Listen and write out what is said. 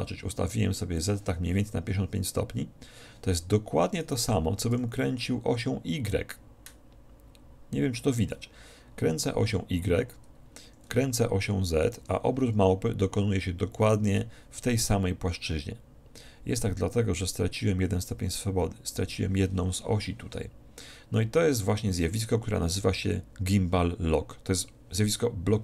Znaczy, ustawiłem sobie Z tak mniej więcej na 55 stopni. To jest dokładnie to samo, co bym kręcił osią Y. Nie wiem, czy to widać. Kręcę osią Y, kręcę osią Z, a obrót małpy dokonuje się dokładnie w tej samej płaszczyźnie. Jest tak dlatego, że straciłem 1 stopień swobody. Straciłem jedną z osi tutaj. No i to jest właśnie zjawisko, które nazywa się gimbal lock. To jest zjawisko blokowania.